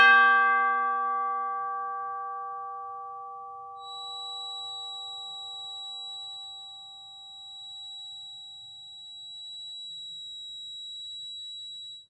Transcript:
(no speech)